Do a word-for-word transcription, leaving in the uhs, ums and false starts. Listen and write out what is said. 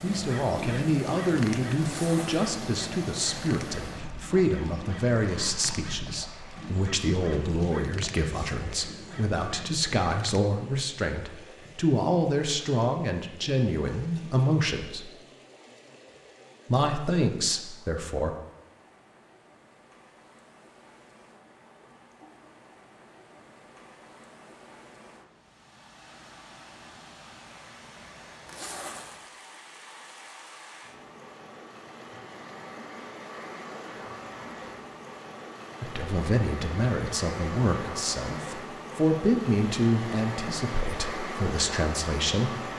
Least of all can any other needle do full justice to the spirit and freedom of the various species, in which the old warriors give utterance, without disguise or restraint, to all their strong and genuine emotions. My thanks, therefore, of any demerits of the work itself, forbid me to anticipate for this translation